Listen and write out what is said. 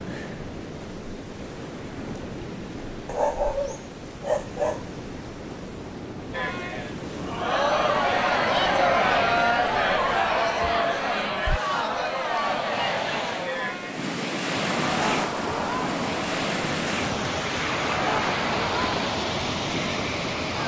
(no speech)